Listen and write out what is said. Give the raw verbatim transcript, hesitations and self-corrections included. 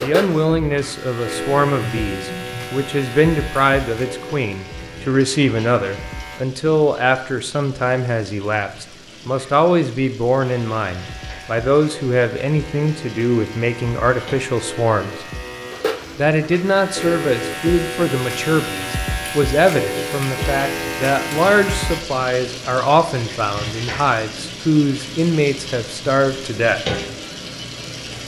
The unwillingness of a swarm of bees, which has been deprived of its queen, to receive another, until after some time has elapsed, must always be borne in mind by those who have anything to do with making artificial swarms. That it did not serve as food for the mature bees was evident from the fact that large supplies are often found in hives whose inmates have starved to death.